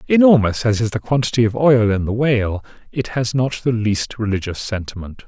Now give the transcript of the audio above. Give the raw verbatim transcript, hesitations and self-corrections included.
Enormous as is the quantity of oil in the whale, it has not the least religious sentiment.